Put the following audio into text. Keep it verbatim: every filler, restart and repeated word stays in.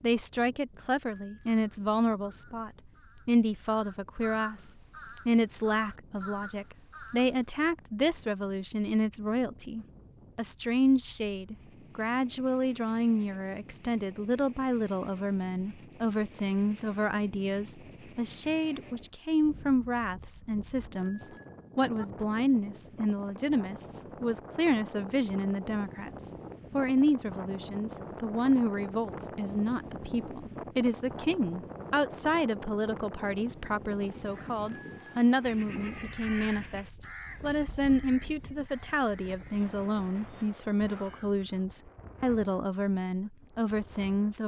They strike it cleverly in its vulnerable spot, in default of a cuirass, in its lack of logic. They attacked this revolution in its royalty. A strange shade, gradually drawing nearer, extended little by little over men, over things, over ideas, a shade which came from wraths and systems. What was blindness in the Legitimists was clearness of vision in the Democrats. For in these revolutions the one who revolts is not the people, it is the king. Outside of political parties properly so called, another movement became manifest. Let us then impute to the fatality of things alone these formidable collusions, by little over men, over things,